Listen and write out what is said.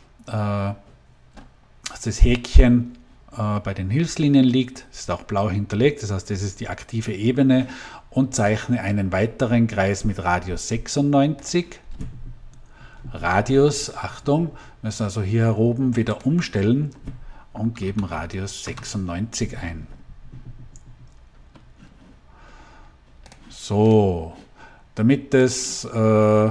das Häkchen bei den Hilfslinien liegt. Es ist auch blau hinterlegt, das heißt, das ist die aktive Ebene, und zeichne einen weiteren Kreis mit Radius 96. Radius, Achtung, müssen also hier oben wieder umstellen und geben Radius 96 ein. So, damit das